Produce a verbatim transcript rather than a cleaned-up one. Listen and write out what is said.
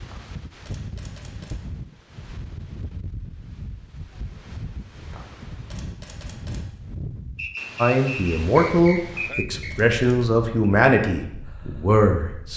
Find the immortal expressions of humanity, words.